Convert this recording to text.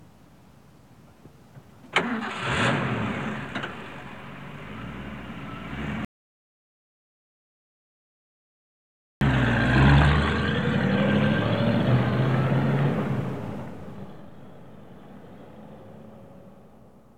(no speech)